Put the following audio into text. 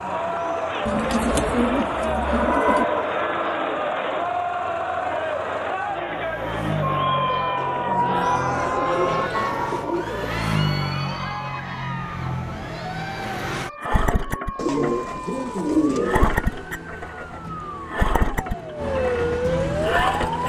(no speech)